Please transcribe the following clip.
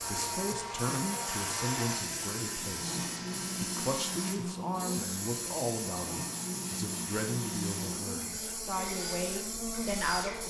His face turned to a semblance of gray paste. He clutched the youth's arm and looked all about him, as if dreading to be overheard. Saw your way, then out of the